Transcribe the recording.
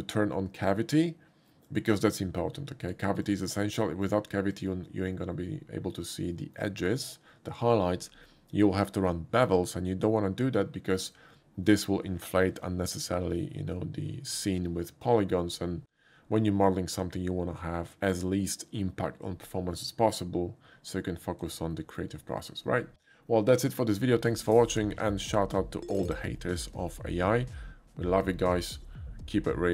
turn on cavity, because that's important, okay? Cavity is essential. Without cavity, you ain't gonna be able to see the edges, the highlights. You'll have to run bevels, and you don't want to do that because this will inflate unnecessarily, you know, the scene with polygons. And when you're modeling something, you want to have as least impact on performance as possible so you can focus on the creative process, right? Well, that's it for this video. Thanks for watching, and shout out to all the haters of AI. We love you guys. Keep it real.